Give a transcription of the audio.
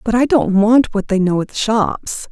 But I don't want what they know at the shops.